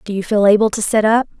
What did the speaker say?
Do you feel able to sit up?